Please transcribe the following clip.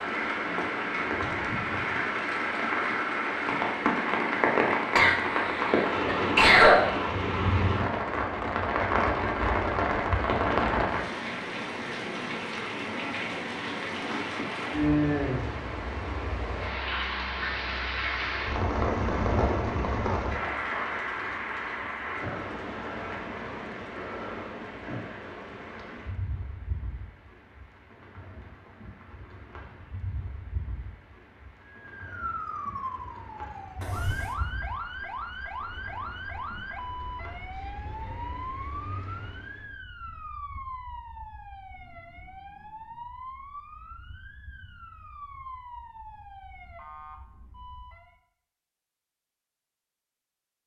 (no speech)